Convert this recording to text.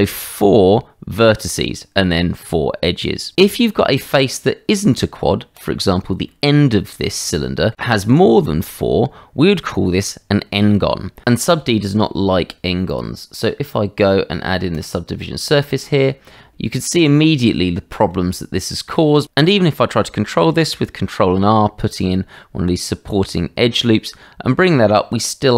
4 vertices and then 4 edges. If you've got a face that isn't a quad, for example, the end of this cylinder has more than 4, we would call this an n-gon. And sub D does not like n-gons. So if I go and add in the subdivision surface here, you can see immediately the problems that this has caused. And even if I try to control this with Control and R, putting in one of these supporting edge loops and bring that up, we still